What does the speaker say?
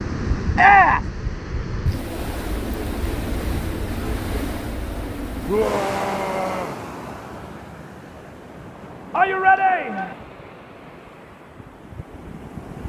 Ah! Are you ready?